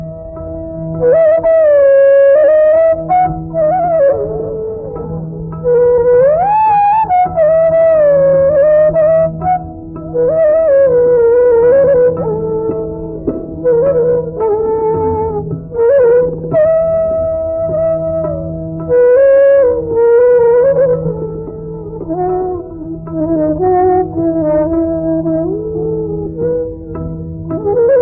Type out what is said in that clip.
(no speech)